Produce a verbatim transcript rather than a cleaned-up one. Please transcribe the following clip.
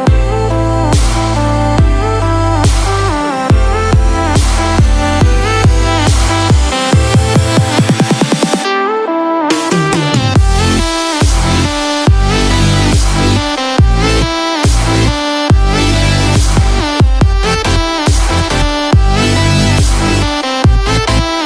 (no speech)